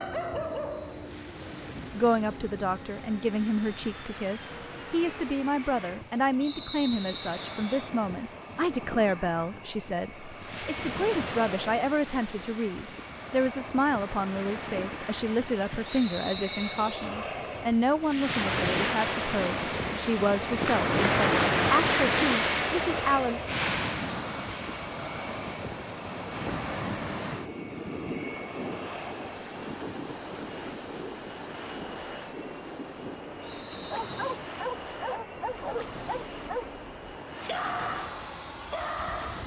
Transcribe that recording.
going up to the doctor and giving him her cheek to kiss. "He is to be my brother, and I mean to claim him as such from this moment." "I declare, Belle," she said, "it's the greatest rubbish I ever attempted to read." There was a smile upon Lily's face as she lifted up her finger as if in caution, and no one looking at her would have supposed that she was herself intelligent. "Act for 2, Mrs. Allen."